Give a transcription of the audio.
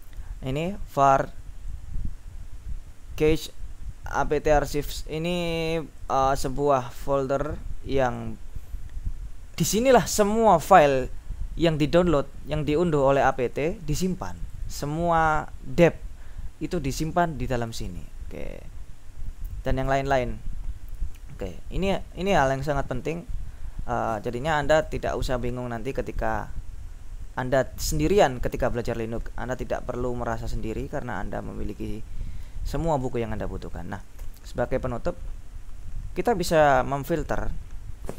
Ini var cache apt archives ini sebuah folder yang disinilah semua file yang di-download, yang diunduh oleh apt disimpan. Semua dep itu disimpan di dalam sini. Oke. Dan yang lain-lain. Oke, ini hal yang sangat penting. Jadinya Anda tidak usah bingung nanti ketika Anda sendirian ketika belajar Linux. Anda tidak perlu merasa sendiri karena Anda memiliki semua buku yang Anda butuhkan. Nah, sebagai penutup, kita bisa memfilter